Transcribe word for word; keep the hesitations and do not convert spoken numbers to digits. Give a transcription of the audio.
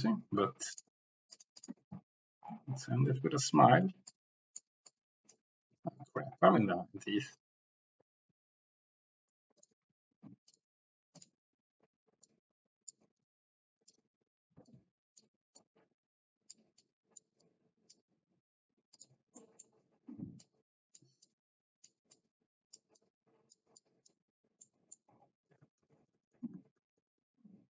but let's end it with a smile. Oh, crap, I'm in the teeth.